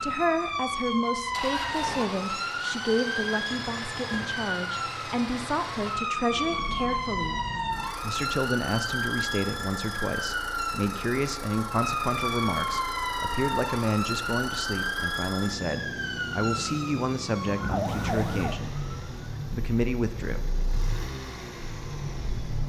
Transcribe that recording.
To her, as her most faithful servant, she gave the lucky basket in charge and besought her to treasure it carefully. Mr. Tilden asked him to restate it once or twice, made curious and inconsequential remarks, appeared like a man just going to sleep, and finally said, "I will see you on the subject on a future occasion." The committee withdrew.